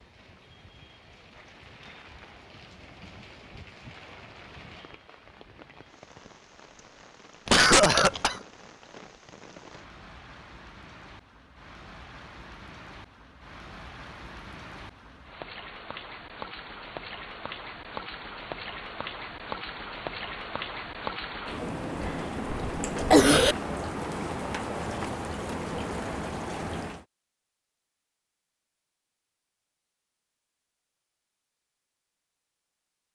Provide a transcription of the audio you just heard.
(no speech)